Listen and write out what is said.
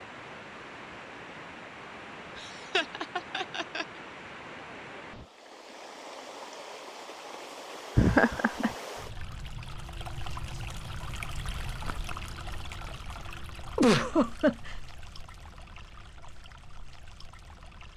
(no speech)